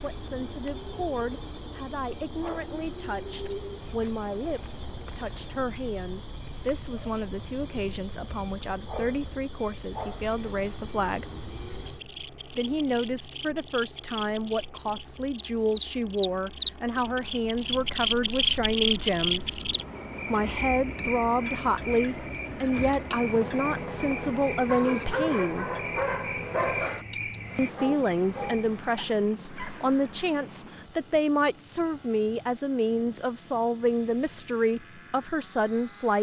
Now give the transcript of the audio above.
What sensitive chord had I ignorantly touched when my lips touched her hand? This was one of the 2 occasions upon which out of 33 courses he failed to raise the flag. Then he noticed for the first time what costly jewels she wore and how her hands were covered with shining gems. My head throbbed hotly, and yet I was not sensible of any pain. Feelings and impressions on the chance that they might serve me as a means of solving the mystery of her sudden flight.